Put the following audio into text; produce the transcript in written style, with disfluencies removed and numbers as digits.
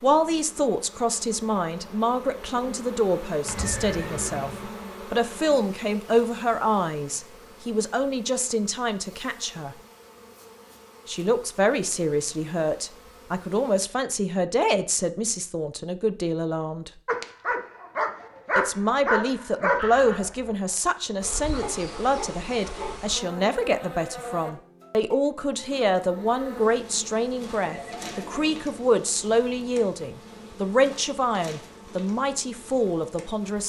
While these thoughts crossed his mind, Margaret clung to the doorpost to steady herself, but a film came over her eyes. He was only just in time to catch her. "She looks very seriously hurt. I could almost fancy her dead," said Mrs. Thornton, a good deal alarmed. "It's my belief that the blow has given her such an ascendancy of blood to the head as she'll never get the better from." They all could hear the one great straining breath, the creak of wood slowly yielding, the wrench of iron, the mighty fall of the ponderous